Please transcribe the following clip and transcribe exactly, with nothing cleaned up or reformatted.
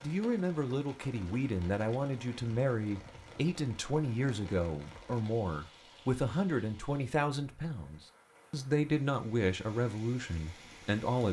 Do you remember little Kitty Wheaton that I wanted you to marry eight and twenty years ago, or more, with a hundred and twenty thousand pounds? They did not wish a revolution, and all